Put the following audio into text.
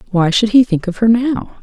Why should he think of her now?